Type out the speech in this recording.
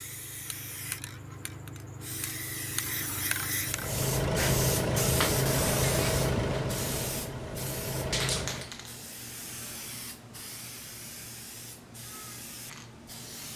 (no speech)